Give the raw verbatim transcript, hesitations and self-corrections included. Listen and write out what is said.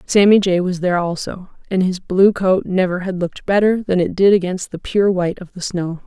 Sammy Jay was there also, and his blue coat never had looked better than it did against the pure white of the snow.